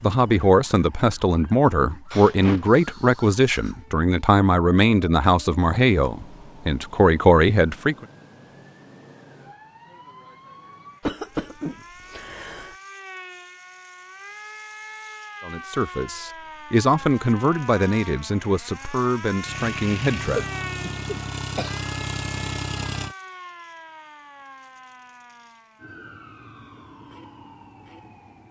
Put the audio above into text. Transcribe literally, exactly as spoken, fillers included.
The hobby horse and the pestle and mortar were in great requisition during the time I remained in the house of Marheyo, and Kori Kori had frequent... on its surface, is often converted by the natives into a superb and striking headdress.